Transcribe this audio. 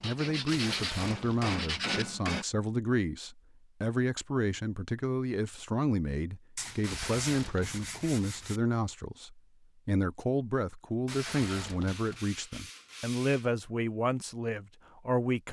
Whenever they breathed upon a thermometer, it sunk several degrees. Every expiration, particularly if strongly made, gave a pleasant impression of coolness to their nostrils, and their cold breath cooled their fingers whenever it reached them. And live as we once lived, or we